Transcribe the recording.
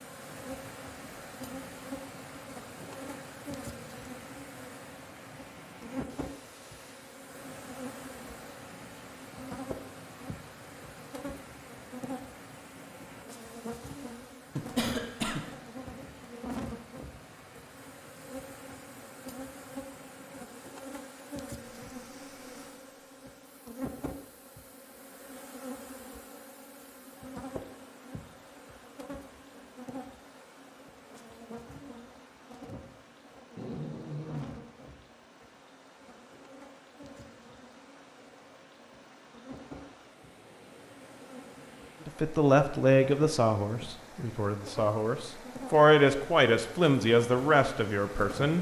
Fit the left leg of the sawhorse, reported the sawhorse, for it is quite as flimsy as the rest of your person.